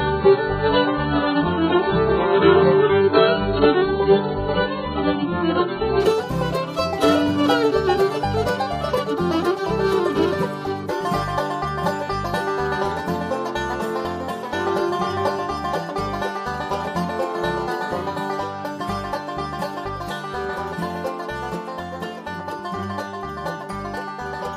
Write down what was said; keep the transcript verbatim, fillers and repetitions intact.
(no speech)